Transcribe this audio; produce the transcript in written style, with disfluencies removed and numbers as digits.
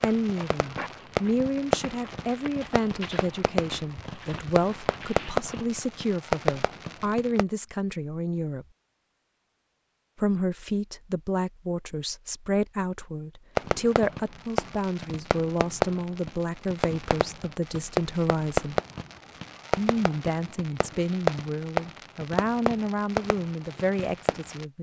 And Miriam should have every advantage of education that wealth could possibly secure for her, either in this country or in Europe. From her feet the black waters spread outward till their utmost boundaries were lost among the blacker vapours of the distant horizon. Singing and dancing and spinning and whirling, around and around the room in the very ecstasy of